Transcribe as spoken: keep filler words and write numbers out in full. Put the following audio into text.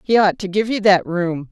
He ought to give you that room.